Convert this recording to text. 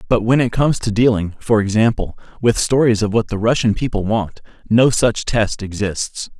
But when it comes to dealing, for example, with stories of what the Russian people want, no such test exists.